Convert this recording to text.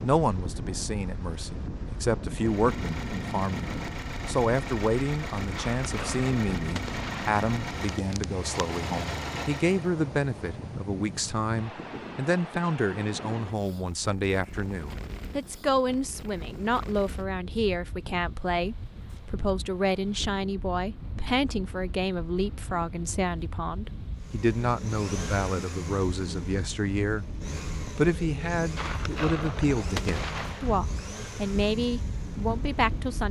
No one was to be seen at Mercy, except a few workmen in the farmyard. So after waiting on the chance of seeing Mimi, Adam began to go slowly home. He gave her the benefit of a week's time and then found her in his own home one Sunday afternoon. "Let's go in swimming, not loaf around here if we can't play," proposed a red and shiny boy, panting for a game of leapfrog in Sandy Pond. He did not know the ballad of the roses of yesteryear, but if he had, it would have appealed to him. "Walk, and maybe won't be back till Sunday."